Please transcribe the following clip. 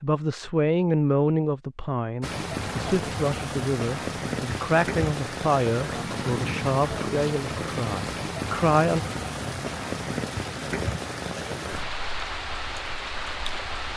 Above the swaying and moaning of the pine, the swift rush of the river, and the crackling of the fire, or the sharp wail of the cry.